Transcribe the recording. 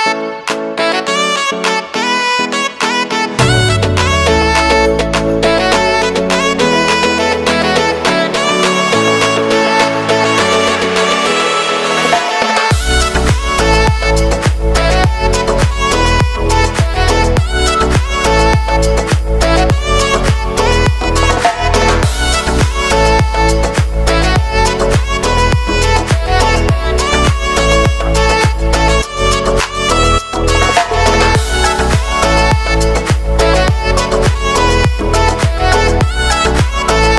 (no speech)